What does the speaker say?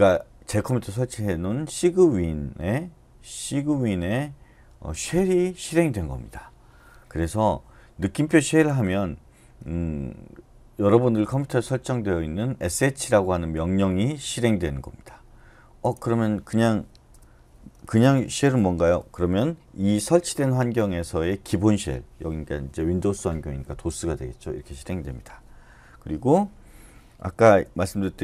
그러니까 제 컴퓨터 설치해 놓은 시그윈에 쉘이 실행된 겁니다. 그래서 느낌표 쉘 하면 여러분들 컴퓨터에 설정되어 있는 sh라고 하는 명령이 실행되는 겁니다. 그러면 그냥 쉘은 뭔가요? 그러면 이 설치된 환경에서의 기본 쉘, 여기가 이제 윈도우스 환경이니까 도스가 되겠죠. 이렇게 실행됩니다. 그리고 아까 말씀드렸듯이